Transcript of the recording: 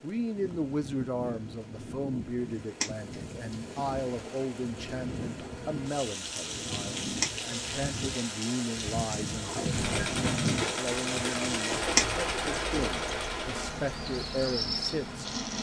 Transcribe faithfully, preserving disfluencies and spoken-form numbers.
Green in the wizard arms of the foam-bearded Atlantic, an isle of old enchantment, a melancholy isle, enchanted and dreaming lies in the flowing of the moon. The spectre errant sits,